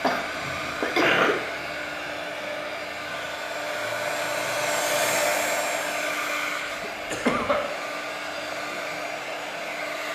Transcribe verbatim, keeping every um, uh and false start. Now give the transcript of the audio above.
(no speech)